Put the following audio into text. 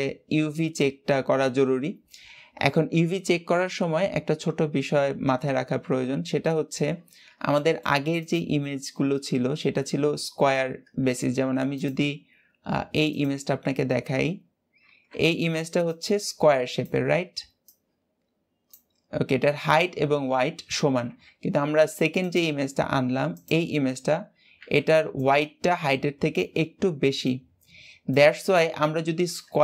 UV চেকটা করা জরুরি। এখন ইউভি চেক করার সময় একটা ছোট বিষয় মাথায় রাখা প্রয়োজন, সেটা হচ্ছে আমাদের আগের যে ইমেজগুলো ছিল সেটা ছিল স্কোয়ার বেসিস। যেমন আমি যদি এই ইমেজটা আপনাকে দেখাই, এই ইমেজটা হচ্ছে স্কোয়ার শেপের, রাইট? ওকে, এটার হাইট এবং ওয়াইট সমান, কিন্তু আমরা সেকেন্ড যে ইমেজটা আনলাম, এই ইমেজটা, এটার ওয়াইটটা হাইটের থেকে একটু বেশি। দ্যাটস ওয়াই আমরা যদি